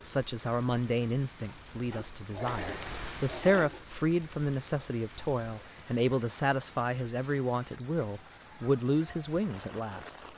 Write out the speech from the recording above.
such as our mundane instincts lead us to desire. The seraph, freed from the necessity of toil, and able to satisfy his every want at will, would lose his wings at last,